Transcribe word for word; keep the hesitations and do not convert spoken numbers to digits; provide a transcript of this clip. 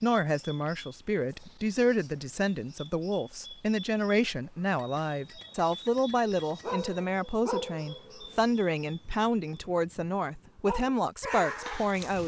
nor has their martial spirit deserted the descendants of the Wolfes in the generation now alive. Itself little by little into the Mariposa train, thundering and pounding towards the north, with hemlock sparks pouring out